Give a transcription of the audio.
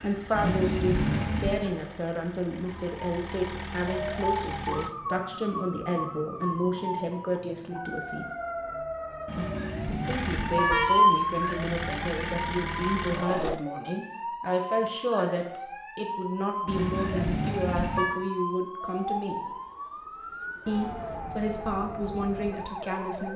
And Spargo stood staring at her until Mr. Elphick, having closed his doors, touched him on the elbow and motioned him courteously to a seat. "Since Miss Baylis told me 20 minutes ago that you'd been to her this morning, I felt sure that it would not be more than a few hours before you would come to me." He, for his part, was wondering at her carelessness.